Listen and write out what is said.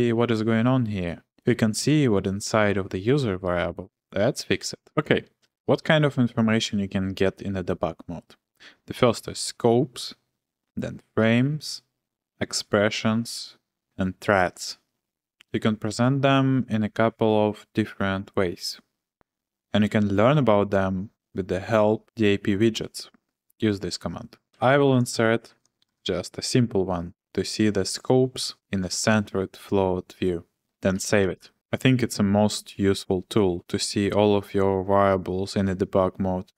what is going on here. You can see what inside of the user variable. Let's fix it. Okay, what kind of information you can get in the debug mode? The first is scopes, then frames, expressions, and threads. You can present them in a couple of different ways. And you can learn about them with the help DAP widgets. Use this command. I will insert just a simple one to see the scopes in a centered float view. Then save it. I think it's a most useful tool to see all of your variables in a debug mode